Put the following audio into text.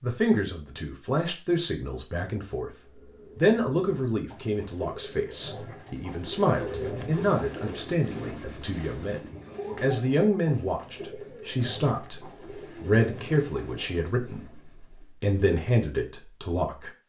The fingers of the two flashed their signals back and forth. Then a look of relief came into Locke's face. He even smiled and nodded understandingly at the two young men. As the young men watched, she stopped, read carefully what she had written, and then handed it to Locke.